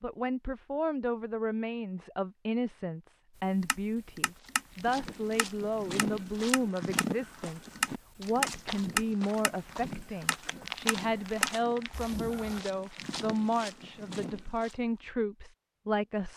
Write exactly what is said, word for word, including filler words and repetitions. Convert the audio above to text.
but when performed over the remains of innocence and beauty, thus laid low in the bloom of existence, what can be more affecting? She had beheld from her window the march of the departing troops like a